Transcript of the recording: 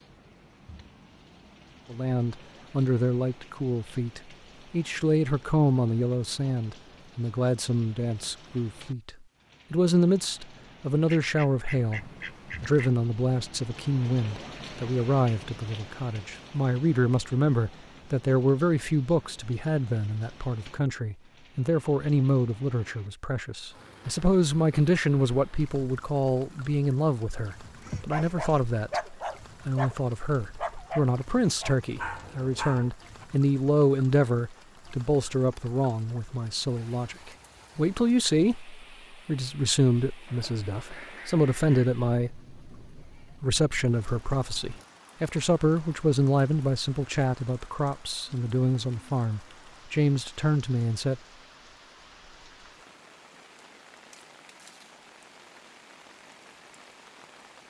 The land under their light, cool feet. Each laid her comb on the yellow sand, and the gladsome dance grew fleet. It was in the midst of another shower of hail, driven on the blasts of a keen wind, that we arrived at the little cottage. My reader must remember that there were very few books to be had then in that part of the country, and therefore any mode of literature was precious. I suppose my condition was what people would call being in love with her, but I never thought of that. I only thought of her. "You're not a prince, Turkey," I returned, in the low endeavor to bolster up the wrong with my silly logic. "Wait till you see," resumed Mrs. Duff, somewhat offended at my reception of her prophecy. After supper, which was enlivened by simple chat about the crops and the doings on the farm, James turned to me and said,